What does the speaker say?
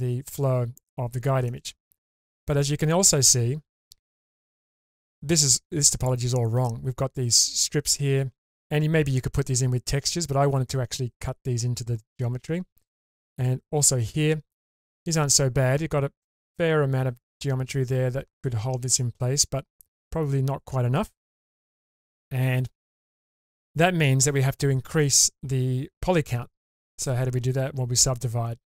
the flow of the guide image. But as you can also see, this topology is all wrong. We've got these strips here, and maybe you could put these in with textures, but I wanted to actually cut these into the geometry. And also here, these aren't so bad. You've got a fair amount of geometry there that could hold this in place, but probably not quite enough. And that means that we have to increase the poly count. So how do we do that? Well, we subdivide.